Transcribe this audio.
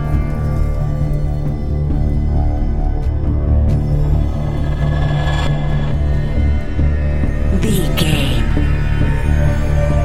(no speech)